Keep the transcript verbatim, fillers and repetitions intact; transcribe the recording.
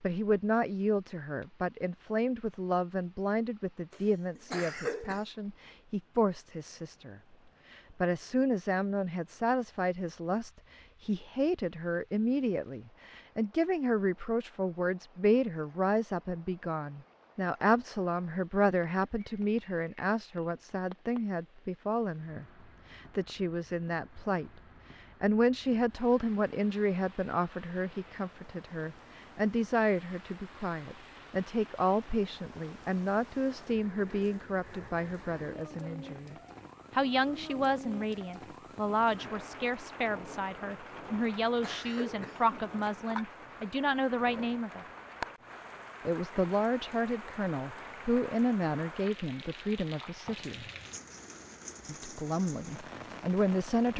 But he would not yield to her, but inflamed with love and blinded with the vehemency of his passion, he forced his sister. But as soon as Amnon had satisfied his lust, he hated her immediately, and giving her reproachful words, bade her rise up and be gone. Now Absalom, her brother, happened to meet her, and asked her what sad thing had befallen her, that she was in that plight. And when she had told him what injury had been offered her, he comforted her, and desired her to be quiet, and take all patiently, and not to esteem her being corrupted by her brother as an injury. How young she was and radiant! Lalage were scarce fair beside her, in her yellow shoes and frock of muslin. I do not know the right name of it. It was the large-hearted colonel, who in a manner gave him the freedom of the city. Glumly. And when the senator